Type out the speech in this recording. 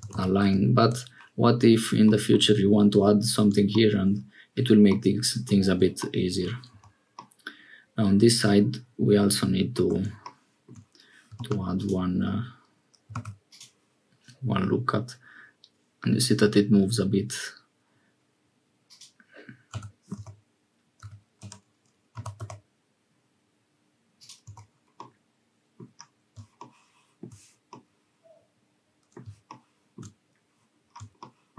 align. But what if in the future you want to add something here, and it will make things a bit easier. Now on this side we also need to add one loop cut, and you see that it moves a bit.